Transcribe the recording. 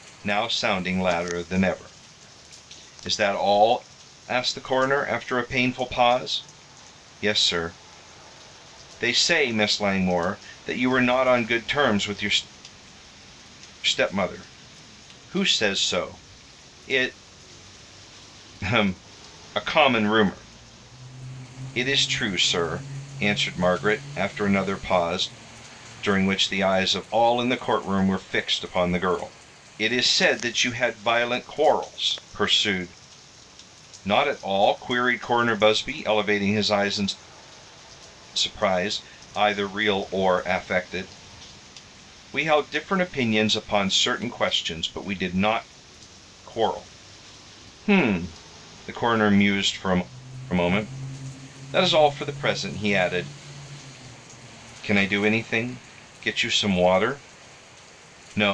now sounding louder than ever. "Is that all?" asked the coroner, after a painful pause. "Yes, sir." "They say, Miss Langmore, that you were not on good terms with your stepmother." "Who says so?" "A common rumor." "It is true, sir," answered Margaret, after another pause, during which the eyes of all in the courtroom were fixed upon the girl. "It is said that you had violent quarrels," pursued. "Not at all?" queried Coroner Busby, elevating his eyes in surprise, either real or affected. "We held different opinions upon certain questions, but we did not quarrel." The coroner mused for a moment. "That is all for the present," he added. "Can I do anything? Get you some water?"